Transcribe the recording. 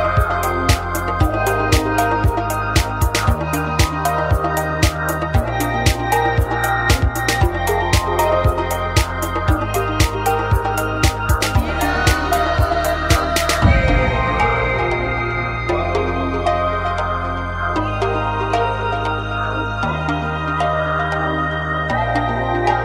(no speech)